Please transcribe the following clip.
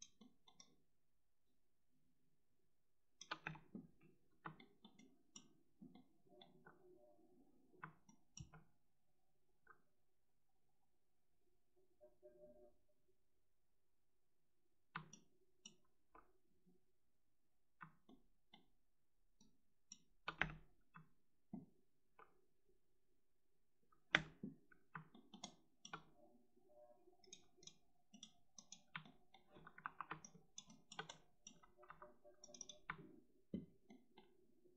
(no speech)